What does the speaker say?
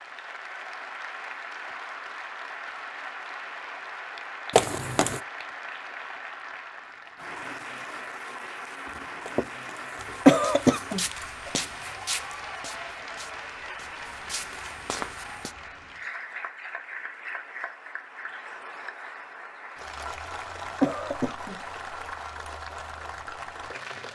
(no speech)